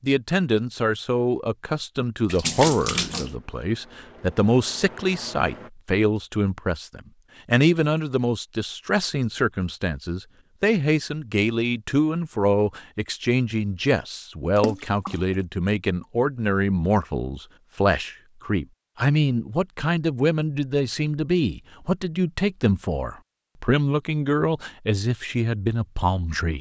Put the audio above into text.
The attendants are so accustomed to the horrors of the place that the most sickly sight fails to impress them, and even under the most distressing circumstances they hasten gaily to and fro, exchanging jests well calculated to make an ordinary mortal's flesh creep. "I mean, what kind of women do they seem to be? What did you take them for?" "Prim looking girl, as if she had been a palm tree.